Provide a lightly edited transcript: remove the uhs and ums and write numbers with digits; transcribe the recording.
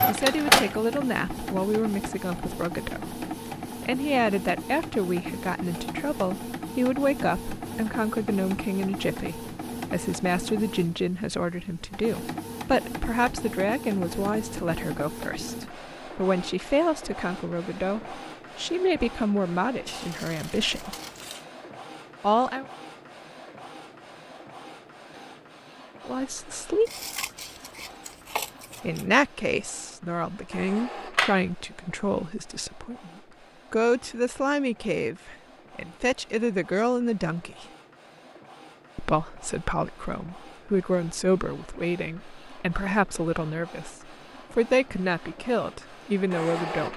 He said he would take a little nap while we were mixing up with Rogador, and he added that after we had gotten into trouble, he would wake up and conquer the Gnome King in a jiffy, as his master the Jinjin has ordered him to do. But perhaps the dragon was wise to let her go first, for when she fails to conquer Rogador, she may become more modest in her ambition. All I was asleep. In that case, snarled the king, trying to control his disappointment, go to the slimy cave and fetch either the girl and the donkey. Well, said Polychrome, who had grown sober with waiting, and perhaps a little nervous, for they could not be killed, even though Rogador